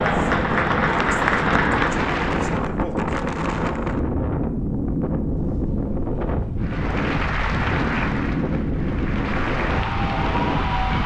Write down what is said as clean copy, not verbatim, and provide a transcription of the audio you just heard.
(no speech)